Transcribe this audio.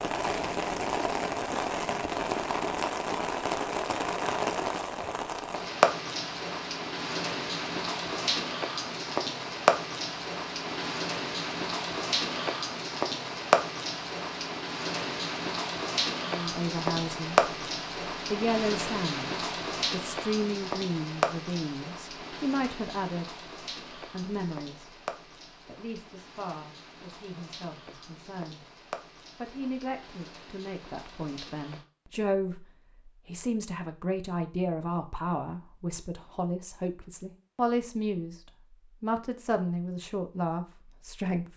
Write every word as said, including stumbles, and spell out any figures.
Over houses, the yellow sand, the streaming green ravines. He might have added, and memories, at least as far as he himself was concerned. But he neglected to make that point then. "Jove, he seems to have a great idea of our power," whispered Hollis hopelessly. Hollis mused, muttered suddenly with a short laugh. Strength.